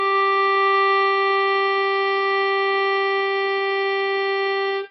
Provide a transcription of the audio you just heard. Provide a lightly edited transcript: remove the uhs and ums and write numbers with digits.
(no speech)